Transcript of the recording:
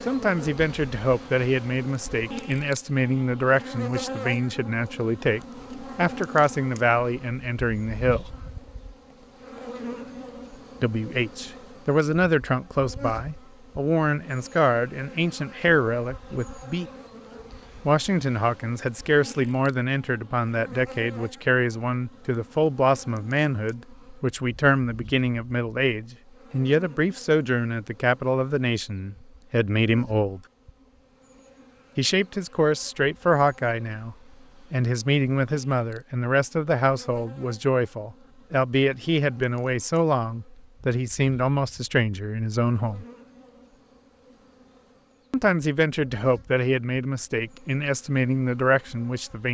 Sometimes he ventured to hope that he had made a mistake in estimating the direction which the vein should naturally take, after crossing the valley and entering the hill. W.H. There was another trunk close by, a worn and scarred and ancient hair relic with beak. Washington Hawkins had scarcely more than entered upon that decade which carries one to the full blossom of manhood, which we term the beginning of middle age, and yet a brief sojourn at the capital of the nation had made him old. He shaped his course straight for Hawkeye now, and his meeting with his mother and the rest of the household was joyful, albeit he had been away so long that he seemed almost a stranger in his own home. Sometimes he ventured to hope that he had made a mistake in estimating the direction which the vein